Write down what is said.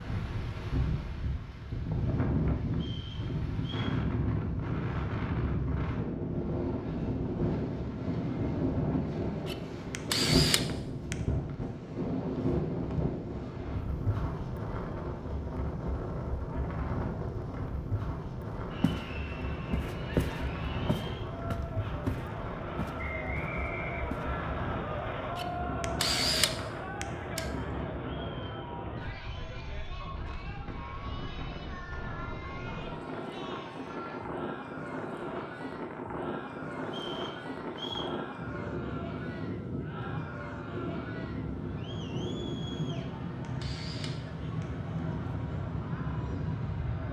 (no speech)